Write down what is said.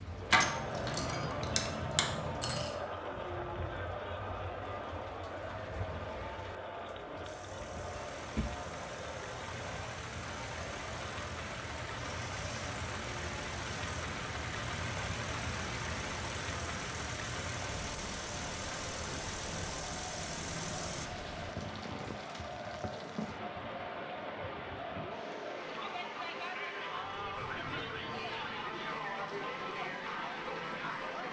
(no speech)